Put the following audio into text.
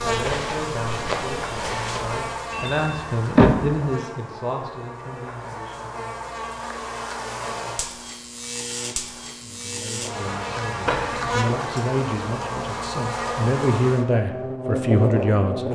and asked him if in his exhausted and ever here and there for a few hundred yards.